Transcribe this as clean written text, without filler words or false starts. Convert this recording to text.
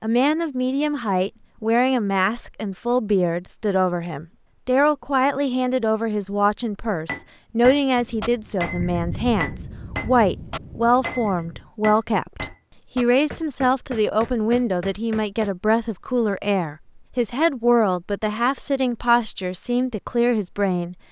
A man of medium height, wearing a mask and full beard, stood over him. Darrell quietly handed over his watch and purse, noting as he did so the man's hands, white, well formed, well kept. He raised himself to the open window that he might get a breath of cooler air. His head whirled, but the half-sitting posture seemed to clear his brain,